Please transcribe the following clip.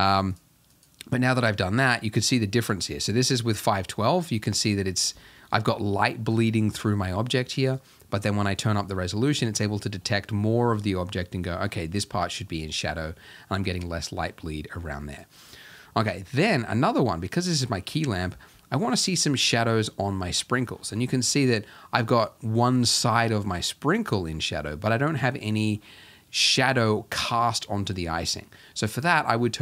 But now that I've done that, you can see the difference here. So this is with 512. You can see that I've got light bleeding through my object here, but then when I turn up the resolution, it's able to detect more of the object and go, okay, this part should be in shadow, and I'm getting less light bleed around there. Okay, then another one, because this is my key lamp, I want to see some shadows on my sprinkles. And you can see that I've got one side of my sprinkle in shadow, but I don't have any shadow cast onto the icing. So for that, I would